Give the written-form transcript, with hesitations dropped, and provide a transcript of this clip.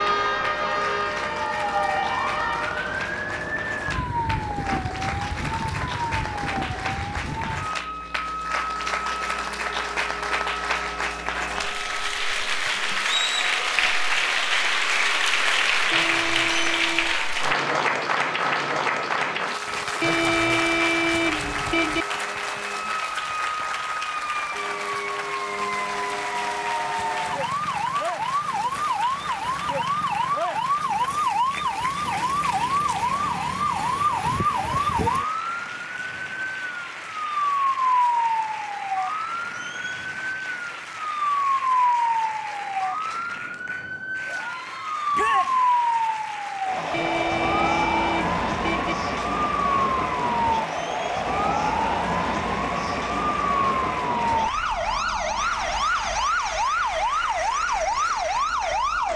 (no speech)